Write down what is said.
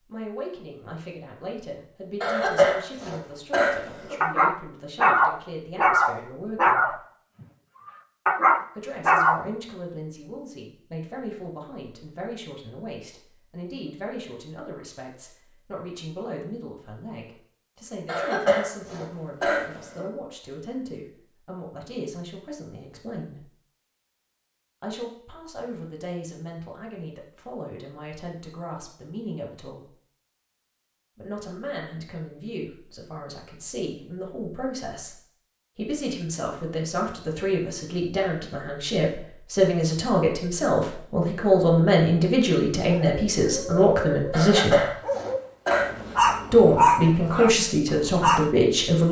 My awakening, I figured out later, had been due to some shifting of the structure, which reopened the shaft and cleared the atmosphere in the workroom. Her dress is of an orange-coloured linsey woolsey, made very full behind and very short in the waist, and indeed very short in other respects, not reaching below the middle of her leg. To say the truth, it has something of more importance than a watch to attend to, and what that is I shall presently explain. I shall pass over the days of mental agony that followed in my attempt to grasp the meaning of it all. But not a man had come in view, so far as I could see, in the whole process. He busied himself with this after the three of us had leaped down to the hung ship, serving as a target himself, while he called on the men individually to aim their pieces and lock them in position. Dawn, leaping cautiously to the top of the ridge overlooking